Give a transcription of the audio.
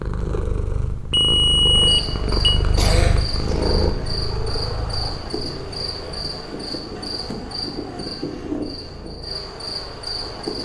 (no speech)